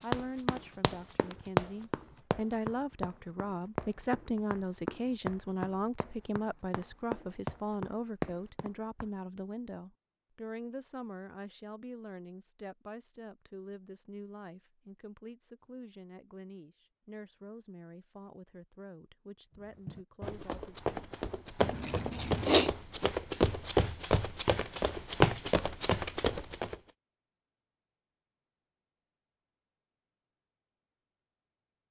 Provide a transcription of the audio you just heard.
I learned much from Dr. Mackenzie, and I love Dr. Rob, excepting on those occasions when I long to pick him up by the scruff of his fawn overcoat and drop him out of the window. During the summer I shall be learning step by step to live this new life in complete seclusion at Gleneesh." Nurse Rosemary fought with her throat, which threatened to close out his breath.